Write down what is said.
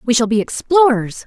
We shall be explorers.